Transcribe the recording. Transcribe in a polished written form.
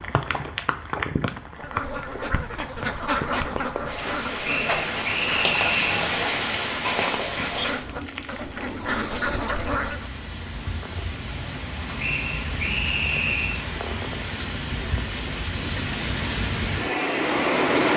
(no speech)